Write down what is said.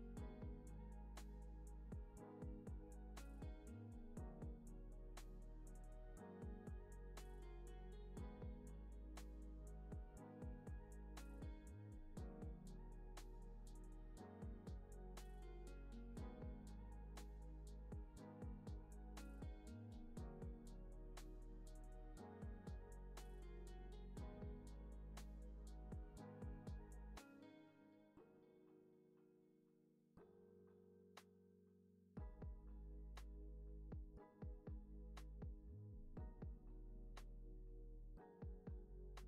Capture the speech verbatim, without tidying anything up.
(no speech)